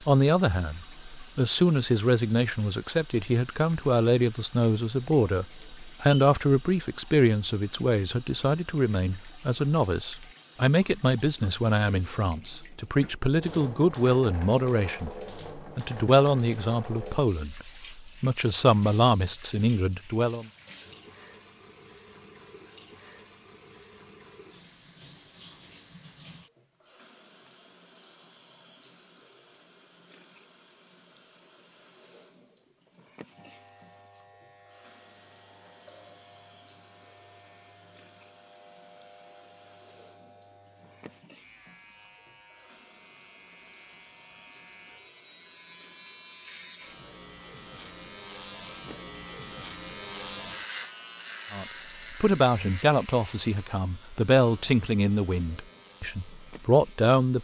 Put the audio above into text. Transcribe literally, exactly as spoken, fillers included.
On the other hand, as soon as his resignation was accepted, he had come to Our Lady of the Snows as a boarder, and after a brief experience of its ways had decided to remain as a novice. I make it my business when I am in France to preach political goodwill and moderation, and to dwell on the example of Poland, much as some alarmists in England dwell on put about and galloped off as he had come, the bell tinkling in the wind. Brought down the